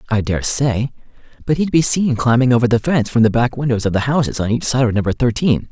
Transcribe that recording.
I dare say. But he'd be seen climbing over the fence from the back windows of the houses on each side of number 13.